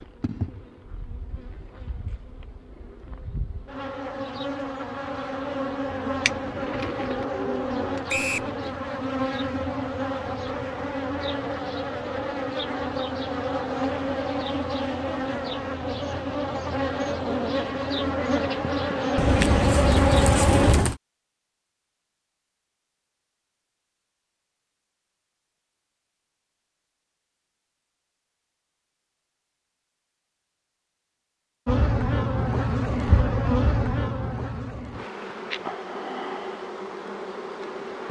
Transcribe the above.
(no speech)